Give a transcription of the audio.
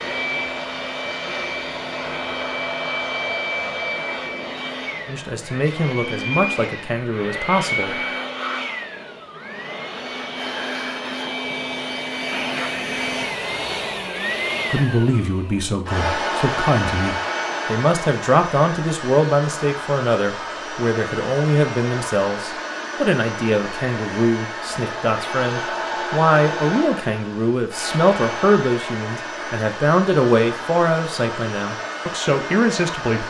As to make him look as much like a kangaroo as possible. Couldn't believe you would be so good, so kind to me. They must have dropped onto this world by mistake for another, where there could only have been themselves. What an idea of a kangaroo, sniffed Dot's friend. Why, a real kangaroo would have smelt or heard those humans, and have bounded away far out of sight by now. Looks so irresistibly